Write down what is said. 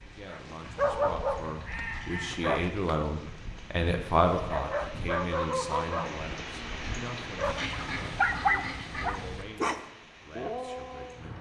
Yeah, lunch was brought for, which she ate alone, and at 5 o'clock came in and signed the letters.